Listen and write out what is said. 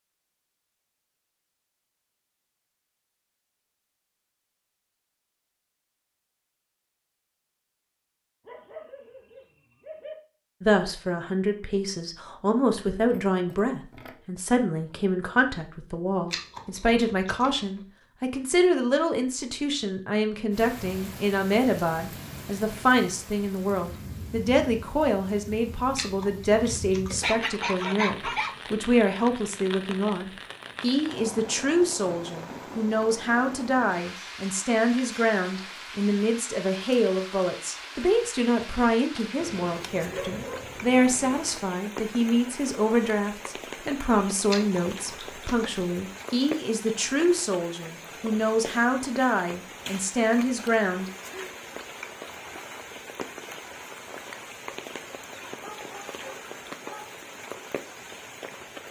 Thus for 100 paces, almost without drawing breath, and suddenly came in contact with the wall. In spite of my caution, I consider the little institution I am conducting in Ahmedabad as the finest thing in the world. The deadly coil has made possible the devastating spectacle in Europe, which we are helplessly looking on. He is the true soldier who knows how to die and stand his ground in the midst of a hail of bullets. The banks do not pry into his moral character. They are satisfied that he meets his overdrafts and promissory notes punctually. He is the true soldier who knows how to die and stand his ground.